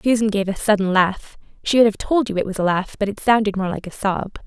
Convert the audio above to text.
Susan gave a sudden laugh. She would have told you it was a laugh, but it sounded more like a sob.